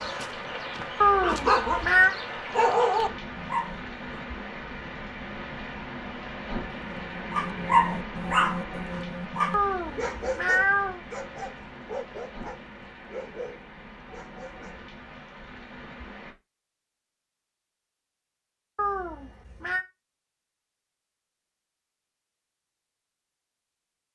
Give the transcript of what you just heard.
(no speech)